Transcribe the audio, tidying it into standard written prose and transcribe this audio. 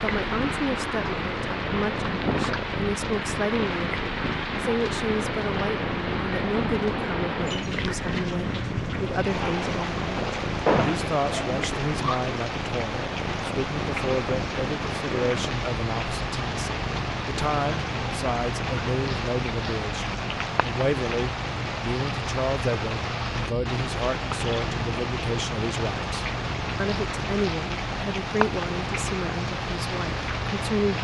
But my aunt and her stepmother talked much English, and they spoke slightingly of her, saying that she was but a white woman, and that no good would come of letting her use heaven away with other things of all world. These thoughts rushed through his mind like a torrent, sweeping before them every consideration of an opposite tendency. The time, besides, admitted of no deliberation, and Waverley, kneeling to Charles Edward, devoted his heart and soul to the vindication of his rights. None of it to anyone, I had a great longing to see my Uncle Hugh's wife, concerning